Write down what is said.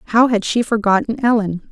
How had she forgotten Ellen?